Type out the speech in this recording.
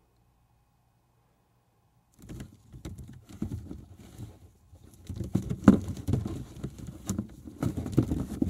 (no speech)